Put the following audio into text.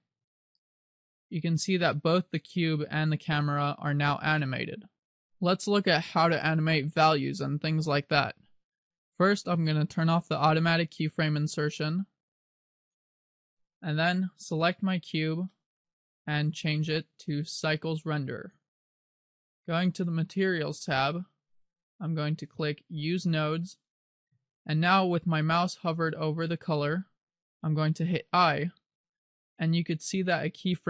You can see that both the cube and the camera are now animated. Let's look at how to animate values and things like that. First, I'm going to turn off the automatic keyframe insertion, and then select my cube and change it to Cycles Render. Going to the Materials tab, I'm going to click Use Nodes, and now with my mouse hovered over the color, I'm going to hit I, and you could see that a keyframe